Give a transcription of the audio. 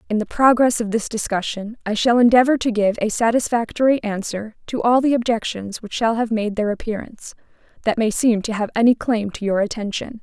In the progress of this discussion, I shall endeavor to give a satisfactory answer to all the objections which shall have made their appearance, that may seem to have any claim to your attention.